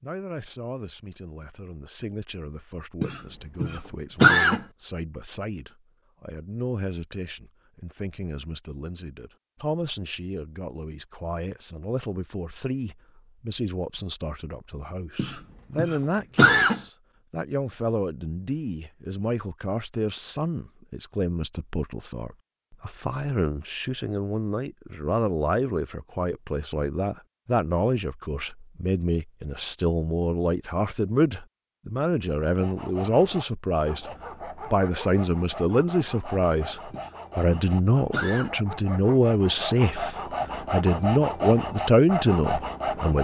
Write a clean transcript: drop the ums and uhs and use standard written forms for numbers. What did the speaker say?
Now that I saw the Smeaton letter and the signature of the first witness to Gilverthwaite's will side by side, I had no hesitation in thinking as Mr. Lindsey did. Thomas and she had got Louise quiet, and a little before 3, Mrs. Watson started up to the house. Then in that case, that young fellow at Dundee is Michael Carstairs' son, exclaimed Mr. Portlethorpe. A fire and shooting in one night is rather lively for a quiet place like that. That knowledge, of course, made me in a still more light-hearted mood. The manager evidently was also surprised by the signs of Mr. Lindsey's surprise, but I did not want him to know I was safe. I did not want the town to know. And when